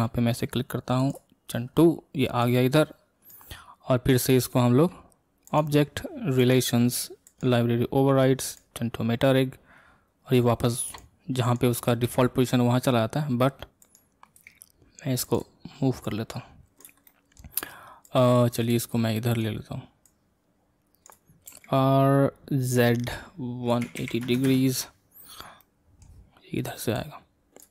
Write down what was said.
यहाँ पे मैं इसे क्लिक करता हूँ, चंटू ये आ गया इधर। और फिर से इसको हम लोग object relations library overrides Chantu Meta rig, और ये वापस जहाँ पे उसका डिफ़ॉल्ट पोजीशन वहाँ चला जाता है, बट मैं इसको मूव कर लेता हूँ। चलिए इसको मैं इधर ले लेता हूँ, और Z 180 डिग्रीज़ इधर से आएगा।